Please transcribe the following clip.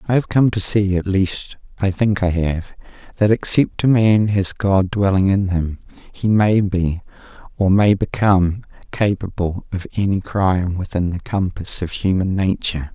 I have come to see, at least I think I have, that except a man has God dwelling in him, he may be, or may become, capable of any crime within the compass of human nature.